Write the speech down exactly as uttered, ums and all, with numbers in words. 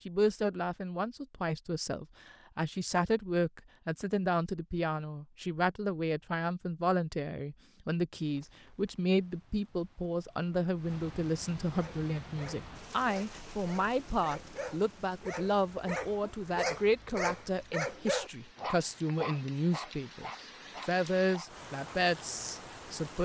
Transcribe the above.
She burst out laughing once or twice to herself. As she sat at work and sitting down to the piano, she rattled away a triumphant voluntary on the keys, which made the people pause under her window to listen to her brilliant music. I, for my part, look back with love and awe to that great character in history. Costumer in the newspapers. Feathers, lappets, super